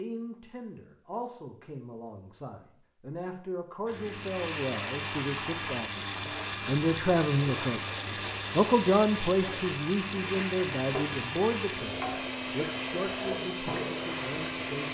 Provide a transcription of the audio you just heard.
Dame Tender also came alongside, and after a cordial farewell to the shipmaster and their traveling acquaintances, Uncle John placed his nieces and their baggage aboard the train, which shortly departed the Grand State